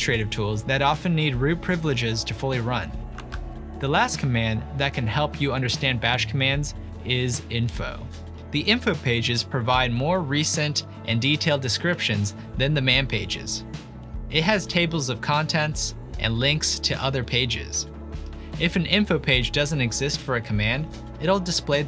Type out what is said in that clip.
administrative tools that often need root privileges to fully run. The last command that can help you understand bash commands is info. The info pages provide more recent and detailed descriptions than the man pages. It has tables of contents and links to other pages. If an info page doesn't exist for a command, it'll display